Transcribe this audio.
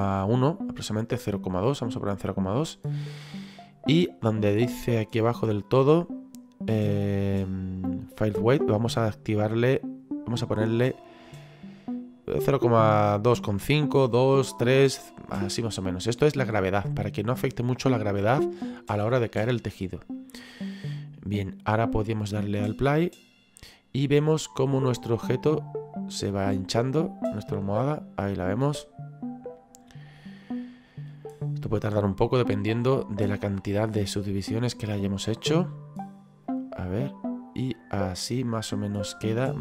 aproximadamente 0,2, vamos a poner en 0,2. Y donde dice aquí abajo del todo, file weight, vamos a activarle, vamos a ponerle 0,2,5, 2, 3, así más o menos. Esto es la gravedad, para que no afecte mucho la gravedad a la hora de caer el tejido. Bien, ahora podemos darle al play y vemos cómo nuestro objeto se va hinchando, nuestra almohada, ahí la vemos. Esto puede tardar un poco dependiendo de la cantidad de subdivisiones que le hayamos hecho. A ver, y así más o menos queda.